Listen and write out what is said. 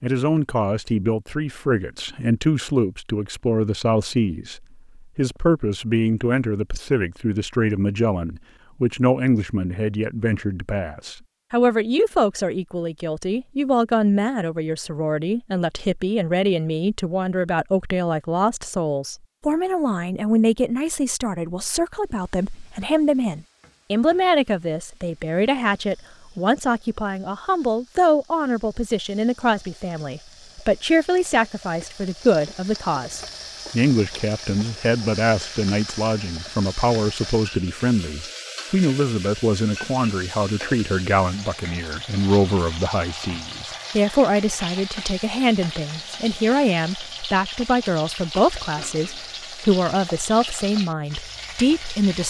At his own cost he built 3 frigates and 2 sloops to explore the South Seas, his purpose being to enter the Pacific through the Strait of Magellan, which no Englishman had yet ventured to pass. However, you folks are equally guilty. You've all gone mad over your sorority and left Hippie and Reddy and me to wander about Oakdale like lost souls. Form in a line, and when they get nicely started, we'll circle about them and hem them in. Emblematic of this, they buried a hatchet, once occupying a humble, though honorable position in the Crosby family, but cheerfully sacrificed for the good of the cause. The English captains had but asked a night's lodging from a power supposed to be friendly. Queen Elizabeth was in a quandary how to treat her gallant buccaneer and rover of the high seas. Therefore I decided to take a hand in things, and here I am, backed by girls from both classes who are of the self-same mind, deep in the